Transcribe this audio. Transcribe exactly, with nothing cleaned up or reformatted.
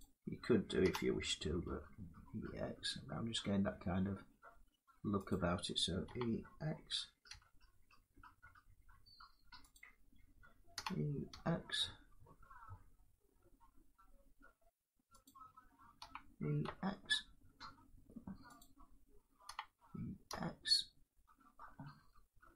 You could do if you wish to, but E X. I'm just getting that kind of look about it. So E X, E X, E X, E X.